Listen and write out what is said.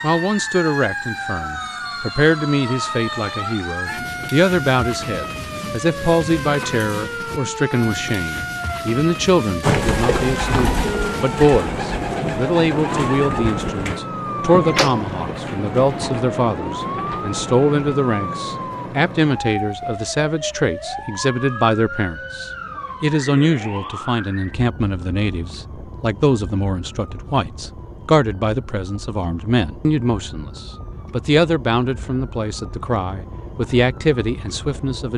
While one stood erect and firm, prepared to meet his fate like a hero, the other bowed his head, as if palsied by terror or stricken with shame. Even the children did not be excluded, but boys, little able to wield the instruments, tore the tomahawks from the belts of their fathers and stole into the ranks, apt imitators of the savage traits exhibited by their parents. It is unusual to find an encampment of the natives, like those of the more instructed whites, guarded by the presence of armed men, continued motionless, but the other bounded from the place at the cry with the activity and swiftness of a